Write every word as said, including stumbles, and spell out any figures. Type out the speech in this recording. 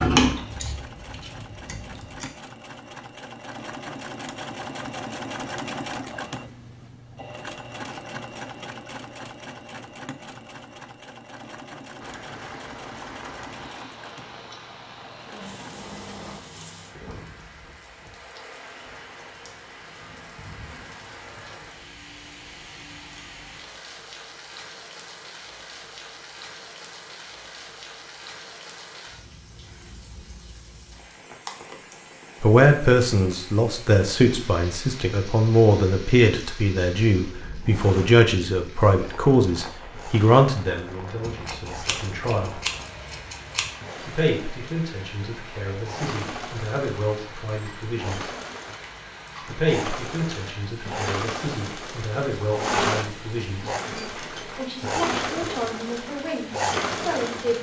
Aware persons lost their suits by insisting upon more than appeared to be their due before the judges of private causes. He granted them the indulgence of a second trial. He paid particular attention to the care of the city and to have it well supplied with provisions. He paid particular attention to the care of the city and to have it well supplied with provisions. And she sat not on him with her wings, so did